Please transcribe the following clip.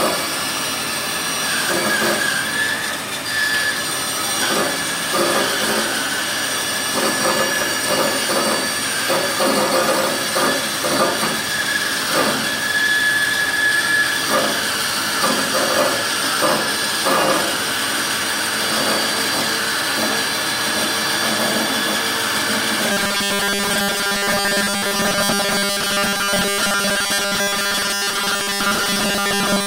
(no speech)